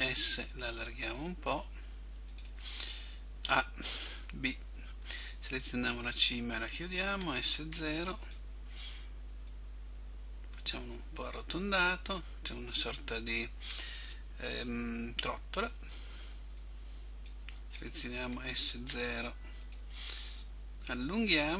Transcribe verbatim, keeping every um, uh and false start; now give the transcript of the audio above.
S la allarghiamo un po', A, B, selezioniamo la cima e la chiudiamo, S zero, facciamo un po' arrotondato, c'è una sorta di ehm, trottola, selezioniamo S zero, allunghiamo